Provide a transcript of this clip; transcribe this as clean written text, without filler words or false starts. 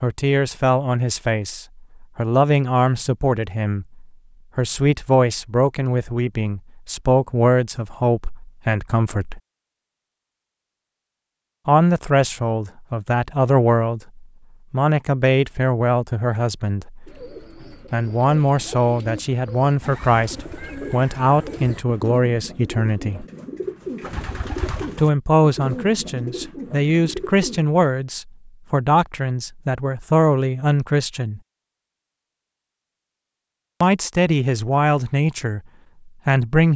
Her tears fell on his face, her loving arms supported him, her sweet voice, broken with weeping, spoke words of hope and comfort. On the threshold of that other world, Monica bade farewell to her husband, and one more soul that she had won for Christ went out into a glorious eternity. To impose on Christians, they used Christian words for doctrines that were thoroughly unchristian. Might steady his wild nature and bring